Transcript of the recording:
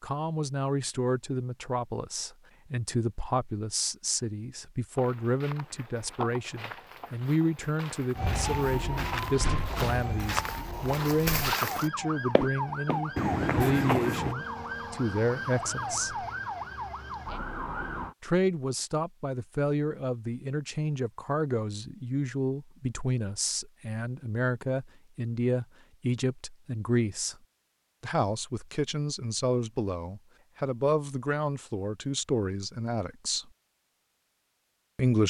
Calm was now restored to the metropolis and to the populous cities, before driven to desperation, and we returned to the consideration of distant calamities, wondering if the future would bring any alleviation to their excess. Trade was stopped by the failure of the interchange of cargoes usual between us and America, India, Egypt, and Greece. The house, with kitchens and cellars below, had above the ground floor 2 stories and attics. English